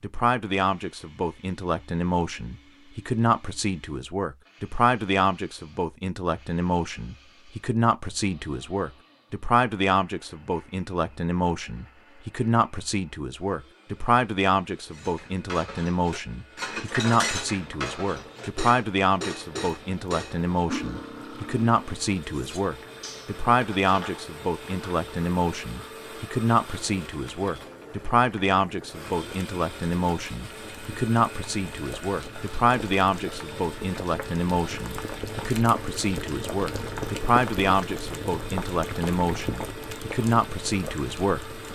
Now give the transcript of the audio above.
Deprived of the objects of both intellect and emotion, he could not proceed to his work. Deprived of the objects of both intellect and emotion, he could not proceed to his work. Deprived of the objects of both intellect and emotion, he could not proceed to his work. Deprived of the objects of both intellect and emotion, he could not proceed to his work. Deprived of the objects of both intellect and emotion, he could not proceed to his work. Deprived of the objects of both intellect and emotion, he could not proceed to his work. Deprived of the objects of both intellect and emotion, he could not proceed to his work. Deprived of the objects of both intellect and emotion, he could not proceed to his work. Deprived of the objects of both intellect and emotion, he could not proceed to his work.